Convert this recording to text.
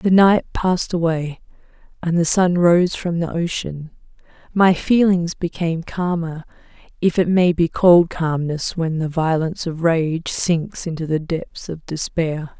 The night passed away, and the sun rose from the ocean. My feelings became calmer, if it may be called calmness when the violence of rage sinks into the depths of despair.